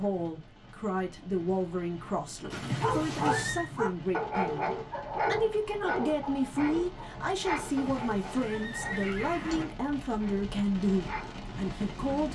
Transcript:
Paul, cried the wolverine crossly, for it was suffering great pain. And if you cannot get me free, I shall see what my friends, the lightning and thunder, can do. And he called